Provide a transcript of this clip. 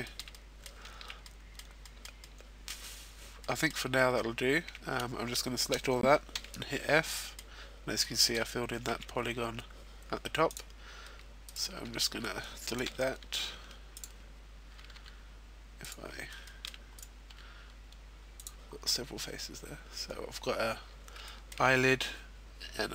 I think for now that'll do. I'm just going to select all that and hit F. And as you can see, I filled in that polygon at the top. So I'm just going to delete that. If I got several faces there, so I've got a eyelid and